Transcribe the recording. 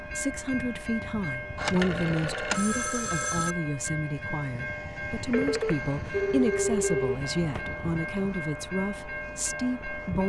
600 feet high, one of the most beautiful of all the Yosemite Choir, but to most people inaccessible as yet on account of its rough, steep, boulder